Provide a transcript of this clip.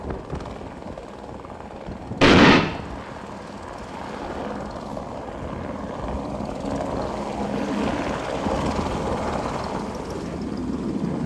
(no speech)